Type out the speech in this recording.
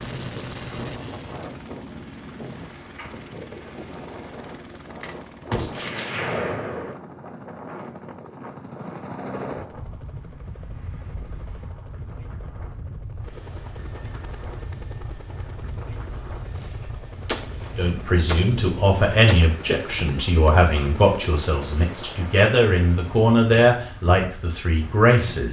Don't presume to offer any objection to your having got yourselves mixed together in the corner there, like the three Graces.